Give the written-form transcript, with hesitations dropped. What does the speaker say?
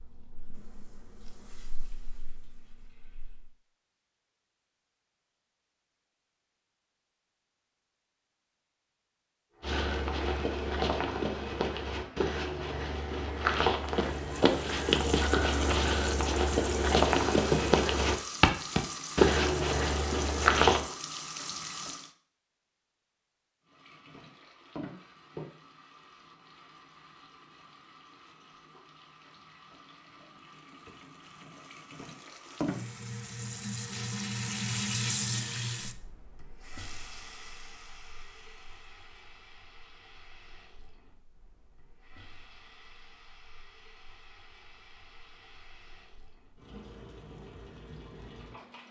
(no speech)